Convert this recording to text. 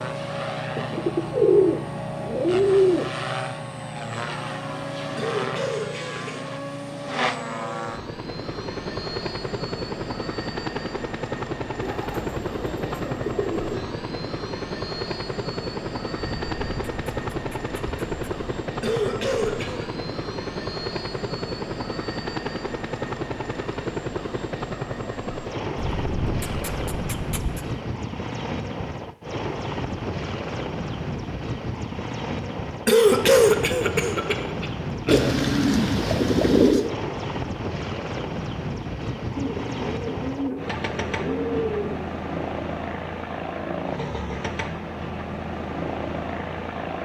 (no speech)